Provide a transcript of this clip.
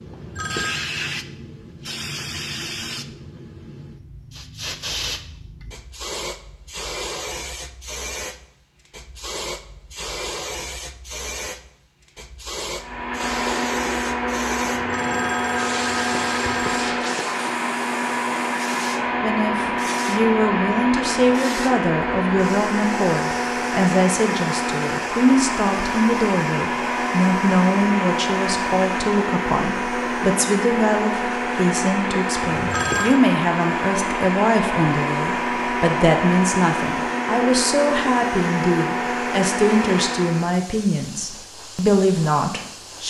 You were willing to save your brother of your own accord, as I suggested, Queenie stopped in the doorway, not knowing what she was called to look upon, but Svidrigailov hastened to explain. You may have unearthed a wife on the way, but that means nothing. I was so happy indeed as to interest you in my opinions. Believe not,